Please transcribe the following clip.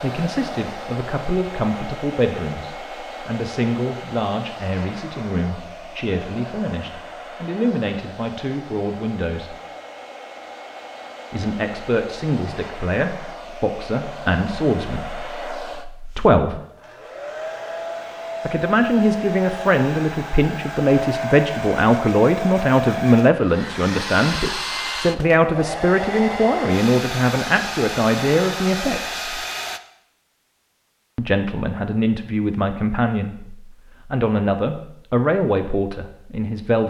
They consisted of a couple of comfortable bedrooms and a single, large, airy sitting room, cheerfully furnished and illuminated by 2 broad windows. Is an expert single-stick player, boxer and swordsman. 12. I could imagine his giving a friend a little pinch of the latest vegetable alkaloid, not out of malevolence, you understand, but simply out of a spirit of inquiry in order to have an accurate idea of the effects. A gentleman had an interview with my companion, and on another, a railway porter, in his velvet